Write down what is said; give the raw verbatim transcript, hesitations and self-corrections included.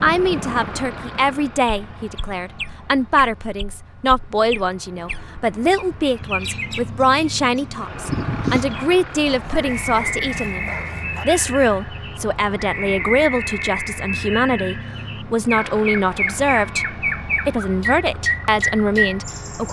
I mean to have turkey every day, he declared. And batter puddings, not boiled ones, you know, but little baked ones with brown shiny tops, and a great deal of pudding sauce to eat in them. This rule, so evidently agreeable to justice and humanity, was not only not observed, it was inverted, and remained